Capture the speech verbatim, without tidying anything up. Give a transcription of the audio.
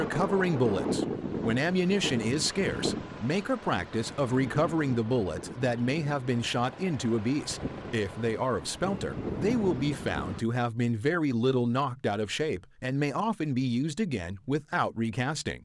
Recovering bullets. When ammunition is scarce, make a practice of recovering the bullets that may have been shot into a beast. If they are of spelter, they will be found to have been very little knocked out of shape and may often be used again without recasting.